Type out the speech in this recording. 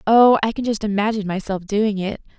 Oh, I can just imagine myself doing it.